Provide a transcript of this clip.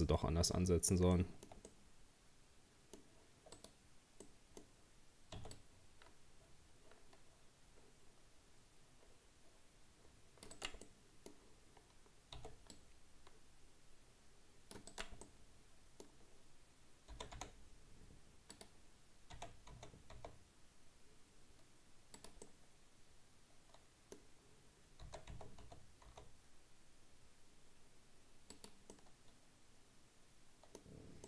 doch anders ansetzen sollen.